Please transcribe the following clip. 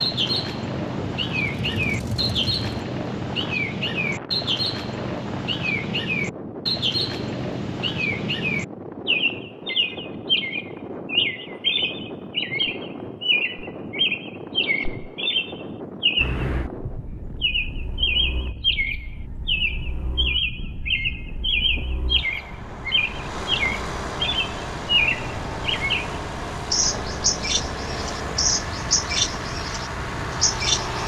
(no speech)